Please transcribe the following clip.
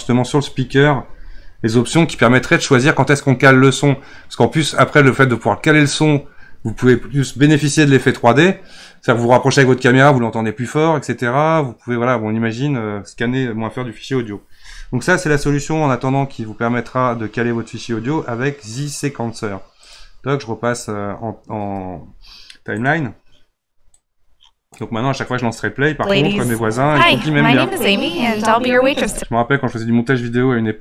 justement sur le speaker les options qui permettraient de choisir quand est-ce qu'on cale le son. Parce qu'en plus, après le fait de pouvoir caler le son, vous pouvez plus bénéficier de l'effet 3D. C'est-à-dire que vous vous rapprochez avec votre caméra, vous l'entendez plus fort, etc. Vous pouvez, voilà, on imagine, scanner, faire du fichier audio. Donc ça, c'est la solution en attendant qui vous permettra de caler votre fichier audio avec The Sequencer. Donc je repasse en timeline. Donc maintenant, à chaque fois que je lancerai play, par contre, mes voisins, ils m'aiment bien. Je me rappelle quand je faisais du montage vidéo à une époque,